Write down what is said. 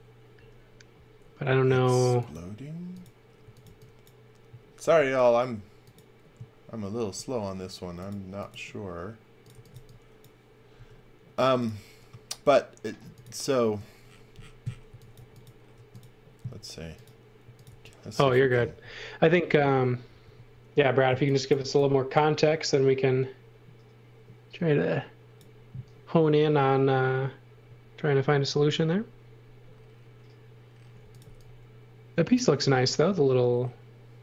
But I don't know. It's loading. Sorry, y'all. I'm a little slow on this one. I'm not sure. But so let's see. Oh, you're good. I think, yeah, Brad, if you can just give us a little more context, then we can try to hone in on trying to find a solution there. The piece looks nice, though. The little